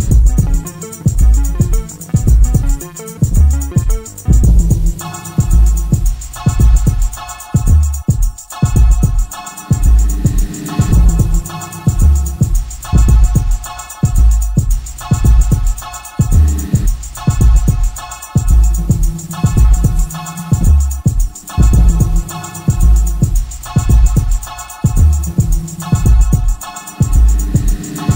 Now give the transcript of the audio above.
(no speech)